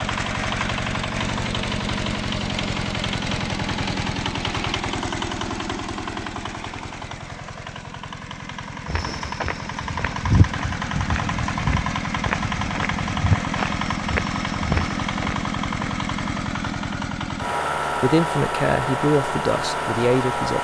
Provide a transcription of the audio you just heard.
With infinite care, he blew off the dust with the aid of his